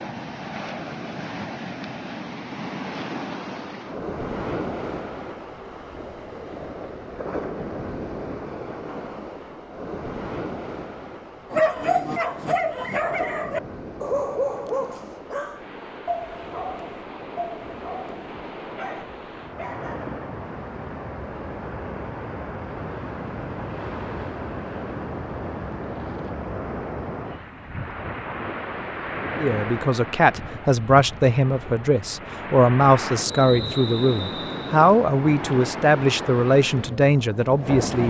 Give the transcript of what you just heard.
Because a cat has brushed the hem of her dress, or a mouse has scurried through the room. How are we to establish the relation to danger that obviously